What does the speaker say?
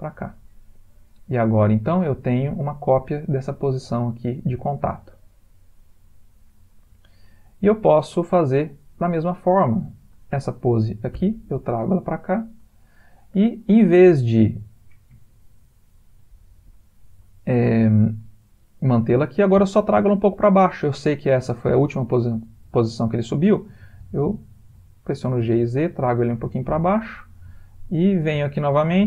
para cá. E agora, então, eu tenho uma cópia dessa posição aqui de contato. E eu posso fazer da mesma forma. Essa pose aqui, eu trago ela para cá. E, em vez de mantê-la aqui, agora eu só trago ela um pouco para baixo. Eu sei que essa foi a última posição que ele subiu. Eu pressiono G e Z, trago ele um pouquinho para baixo. E venho aqui novamente.